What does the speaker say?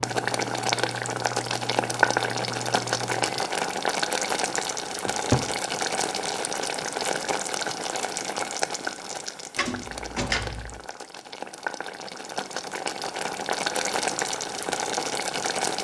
(no speech)